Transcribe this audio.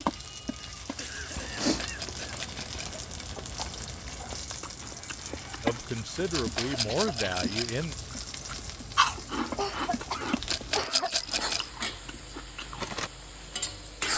of considerably more value in